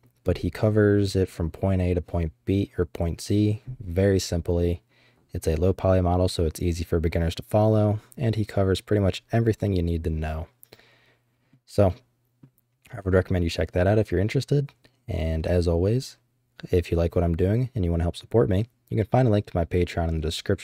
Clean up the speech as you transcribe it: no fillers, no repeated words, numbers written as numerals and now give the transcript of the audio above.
but he covers it from point A to point B or point C very simply. It's a low poly model, so it's easy for beginners to follow, and he covers pretty much everything you need to know. So I would recommend you check that out if you're interested. And as always, if you like what I'm doing and you want to help support me, you can find a link to my Patreon in the description.